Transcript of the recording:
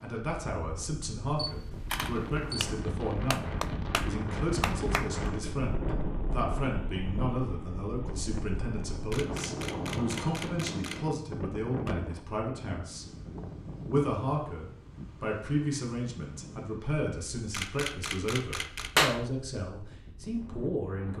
and at that hour Simpson Harker, who had breakfasted before 9, was in close consultation with his friend, that friend being none other than the local superintendent of police, who was confidentially closeted with the old man in his private house. Whither Harker, by a previous arrangement, had repaired as soon as his breakfast was over. Charles Excel seemed poor in